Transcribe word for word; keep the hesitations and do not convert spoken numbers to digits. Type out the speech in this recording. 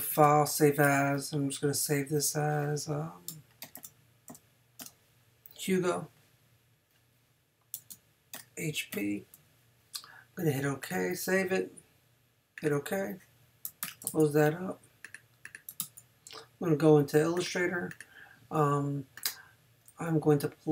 file, save as. I'm just going to save this as um, Hugo H P. I'm going to hit OK, save it, hit OK, close that up. I'm going to go into Illustrator. Um, I'm going to